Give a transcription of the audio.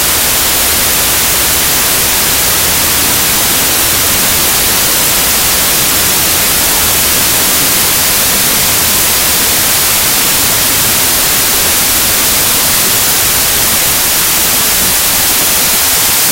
(no speech)